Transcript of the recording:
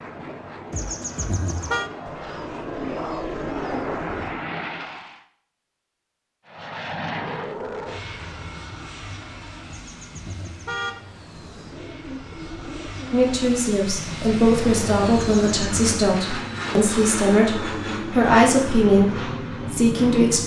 We had 2 slaves, and both were startled when the taxi stopped. Ainsley stammered, her eyes appealing, seeking to express